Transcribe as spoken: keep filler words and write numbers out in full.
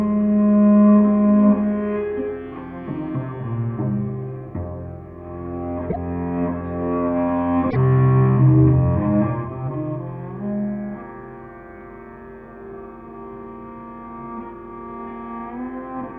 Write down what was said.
(no speech)